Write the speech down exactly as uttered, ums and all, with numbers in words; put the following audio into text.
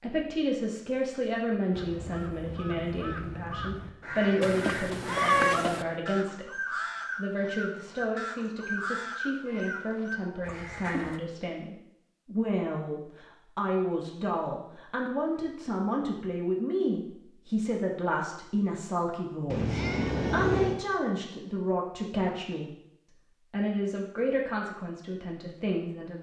Epictetus has scarcely ever mentioned the sentiment of humanity and compassion, but in order to put his disciples on guard against it. The virtue of the Stoics seems to consist chiefly in a firm temper and a sound understanding. Well, I was dull, and wanted someone to play with me, he said at last in a sulky voice, and I challenged the rock to catch me. And it is of greater consequence to attend to things than to